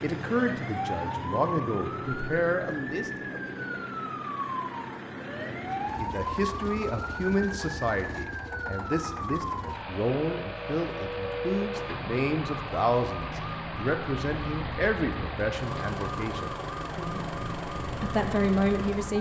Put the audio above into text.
It occurred to the judge long ago to prepare a list in the history of human society, and this list has grown until it includes the names of thousands, representing every profession and vocation. At that very moment, he received